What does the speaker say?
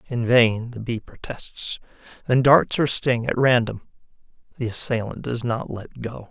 In vain the bee protests, then darts her sting at random. The assailant does not let go.